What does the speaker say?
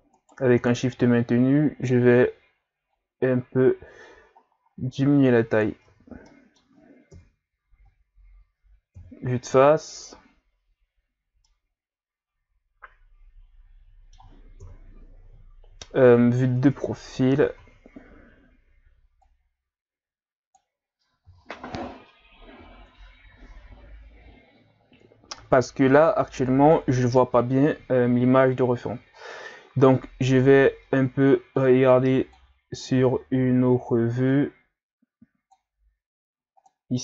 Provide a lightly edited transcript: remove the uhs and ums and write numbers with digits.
avec un shift maintenu, je vais un peu diminuer la taille. Vue de face. Vue de profil. Parce que là, actuellement, je ne vois pas bien l'image de refonte. Donc, je vais un peu regarder sur une autre vue.